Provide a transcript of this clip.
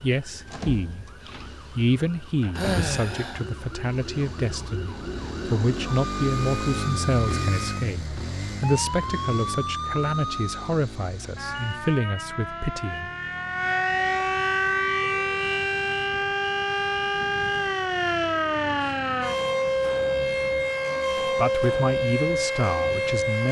Yes, he. Even he is subject to the fatality of destiny, from which not the immortals themselves can escape, and the spectacle of such calamities horrifies us in filling us with pity. But with my evil star, which is